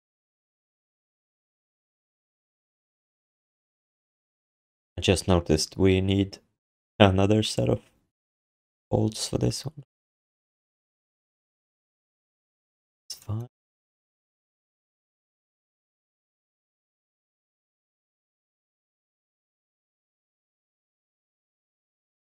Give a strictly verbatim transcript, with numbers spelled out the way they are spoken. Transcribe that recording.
I just noticed we need another set of bolts for this one. It's fine.